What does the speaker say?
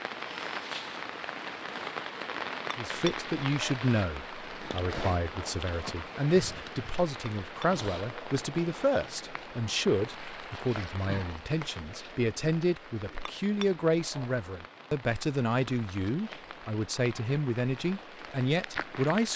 "'Tis fit that you should know," I replied with severity, and this depositing of Crasweller was to be the first, and should, according to my own intentions, be attended with a peculiar grace and reverence. "Better than I do you," I would say to him with energy, "and yet would I